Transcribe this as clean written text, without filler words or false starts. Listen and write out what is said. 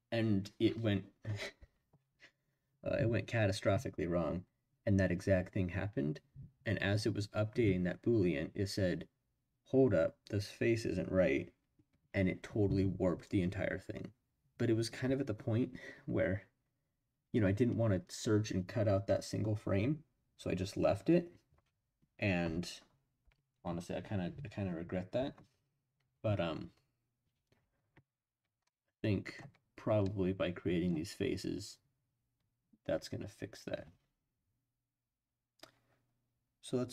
and it went catastrophically wrong, and that exact thing happened. And as it was updating that Boolean, it said, hold up, this face isn't right, and it totally warped the entire thing. But it was kind of at the point where, you know, I didn't want to search and cut out that single frame, so I just left it. And honestly, I kind of regret that. But I think probably by creating these faces, that's going to fix that. So let's